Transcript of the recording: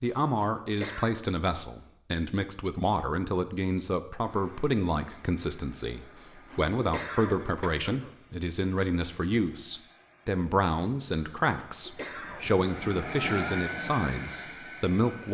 The amar is placed in a vessel and mixed with water until it gains a proper pudding-like consistency, when, without further preparation, it is in readiness for use. Them browns and cracks, showing through the fissures in its sides, the milk